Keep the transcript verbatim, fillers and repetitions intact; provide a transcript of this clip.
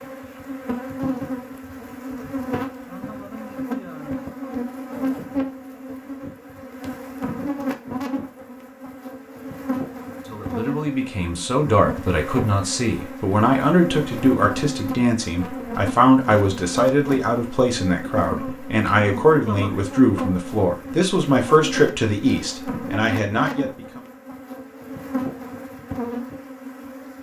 Became so dark that I could not see. But when I undertook to do artistic dancing, I found I was decidedly out of place in that crowd, and I accordingly withdrew from the floor. This was my first trip to the East, and I had not yet become